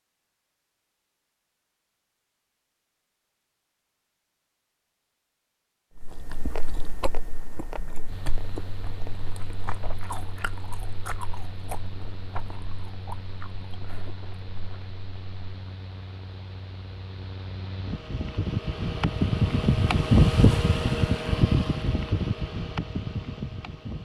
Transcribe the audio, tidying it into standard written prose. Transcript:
(no speech)